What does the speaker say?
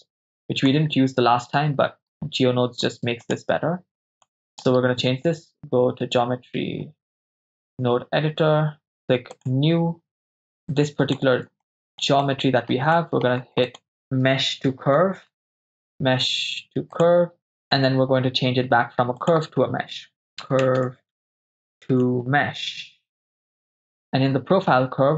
which we didn't use the last time, but GeoNodes just makes this better. So we're going to change this. Go to Geometry Node Editor, click New. This particular geometry that we have, we're going to hit Mesh to Curve, and then we're going to change it back from a curve to a mesh, curve to mesh. And in the profile curve,